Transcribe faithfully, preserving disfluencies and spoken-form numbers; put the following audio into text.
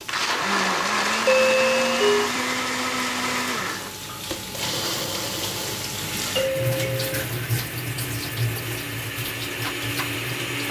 (no speech)